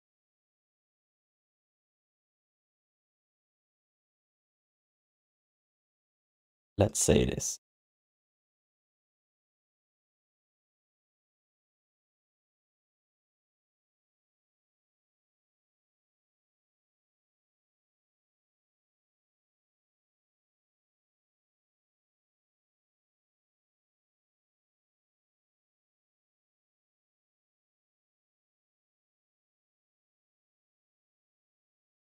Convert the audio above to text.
Let's say this.